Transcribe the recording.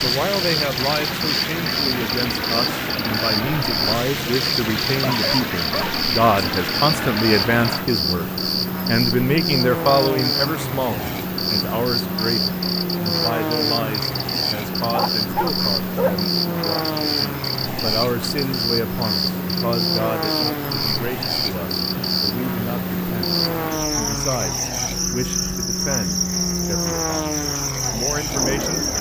So while they have lied so shamefully against us, and by means of lies wish to retain the people, God has constantly advanced his work, and been making their following ever smaller, and ours greater, and by their lies has caused and still causes them to walk in sin. But our sins weigh upon us, because God has not been gracious to us, for we do not repent, and besides, wish to defend every promise. For more information,